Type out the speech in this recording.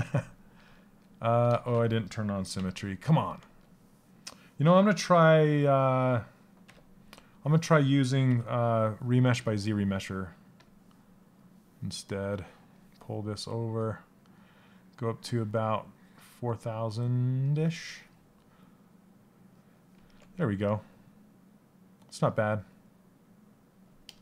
Oh, I didn't turn on symmetry. Come on. You know, I'm gonna try using Remesh by ZRemesher instead. Pull this over. Go up to about 4,000-ish. There we go. It's not bad.